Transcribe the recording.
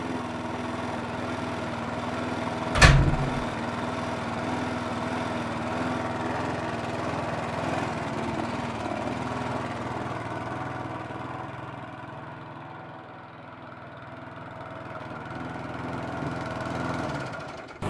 (no speech)